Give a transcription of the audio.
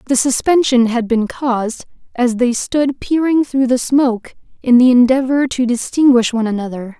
The suspension had been caused as they stood peering through the smoke in the endeavor to distinguish one another.